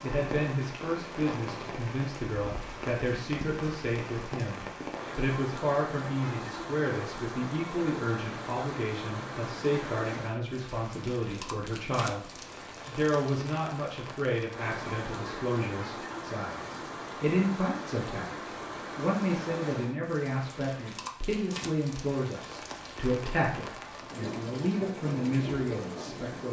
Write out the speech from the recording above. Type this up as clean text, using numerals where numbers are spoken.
It had been his first business to convince the girl that their secret was safe with him, but it was far from easy to square this with the equally urgent obligation of safeguarding Anna's responsibility toward her child. Darrow was not much afraid of accidental disclosures. Besides, it invites attack. One may say that in every aspect it piteously implores us to attack it and to relieve it from the misery of its spectral